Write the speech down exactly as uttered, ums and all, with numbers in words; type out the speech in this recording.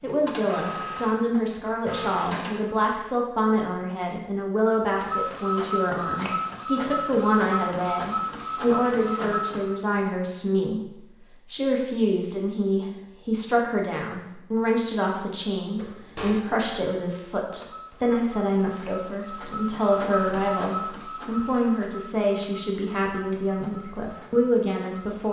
It was Zillah, donned in her scarlet shawl, with a black silk bonnet on her head and a willow basket swung to her arm. He took the one I had away, and ordered her to resign hers to me. She refused, and he he struck her down, and wrenched it off the chain, and crushed it with his foot. Then I said I must go first, and tell of her arrival, imploring her to say she should be happy with young Heathcliff. Blue again as before.